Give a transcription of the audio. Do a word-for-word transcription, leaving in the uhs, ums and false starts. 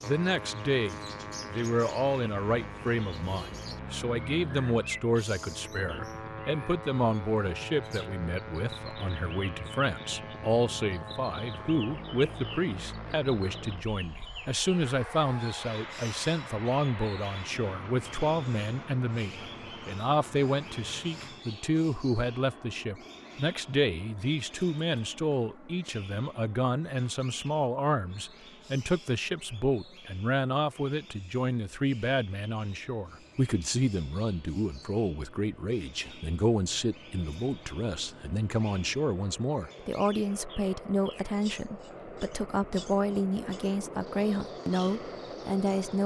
The next day, they were all in a right frame of mind, so I gave them what stores I could spare and put them on board a ship that we met with on her way to France, all save five who, with the priest, had a wish to join me. As soon as I found this out, I sent the longboat on shore with twelve men and the mate, and off they went to seek the two who had left the ship. Next day, these two men stole each of them a gun and some small arms, and took the ship's boat and ran off with it to join the three bad men on shore. We could see them run to and fro with great rage, then go and sit in the boat to rest, and then come on shore once more. The audience paid no attention, but took up the boy leaning against a greyhound. No, and there is no